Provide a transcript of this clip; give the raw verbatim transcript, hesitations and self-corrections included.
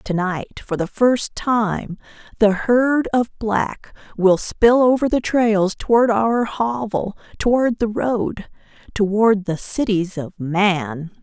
Tonight, for the first time, the herd of black will spill over the trails toward our hovel, toward the road, toward the cities of man.